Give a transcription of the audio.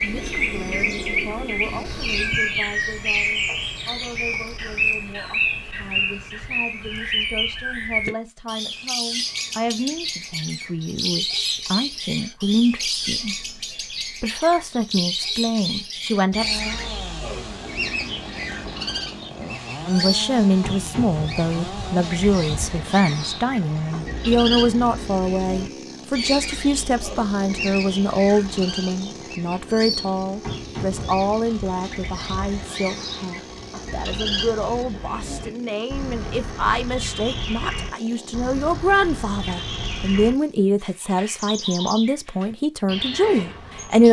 Mrs. Blair and Mrs. Barlow were also ready to advise their daughters, although they both were a little more occupied with society than Mrs. Gostar and had less time at home. I have news to tell you for you, which I think will interest you. But first let me explain. She went up and was shown into a small, though luxuriously furnished dining room. The owner was not far away, for just a few steps behind her was an old gentleman, not very tall, dressed all in black with a high silk hat. That is a good old Boston name, and if I mistake not, I used to know your grandfather. And then when Edith had satisfied him on this point, he turned to Julia, and in